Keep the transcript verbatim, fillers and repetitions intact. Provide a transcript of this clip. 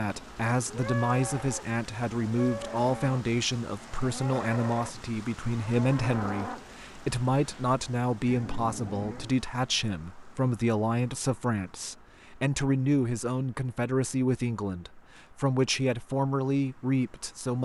that, as the demise of his aunt had removed all foundation of personal animosity between him and Henry, it might not now be impossible to detach him from the alliance of France, and to renew his own confederacy with England, from which he had formerly reaped so much